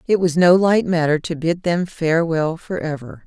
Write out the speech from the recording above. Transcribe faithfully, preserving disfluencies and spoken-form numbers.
It was no light matter to bid them farewell forever.